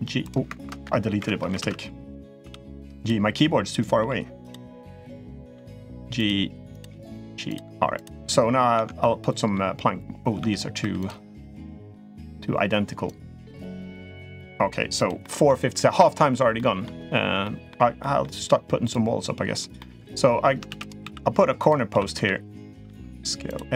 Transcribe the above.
G. Oh, I deleted it by mistake. G, my keyboard's too far away. G. G. All right. So now I'll put some plank. Oh, these are two identical. Okay, so 450. Half time's already gone. I'll start putting some walls up, I guess. So I'll put a corner post here. Scale